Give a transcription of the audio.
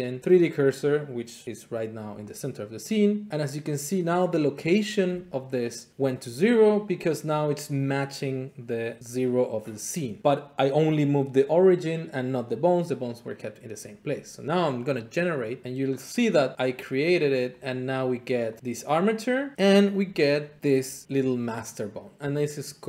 and 3D cursor, which is right now in the center of the scene. And as you can see now, the location of this went to 0 because now it's matching the 0 of the scene. But I only moved the origin and not the bones. The bones were kept in the same place. So now I'm gonna generate, and you'll see that I created it, and now we get this armature and we get this little master bone. And this is